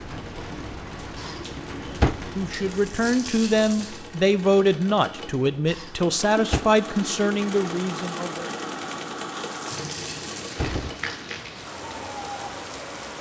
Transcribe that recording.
who should return to them, they voted not to admit till satisfied concerning the reason of their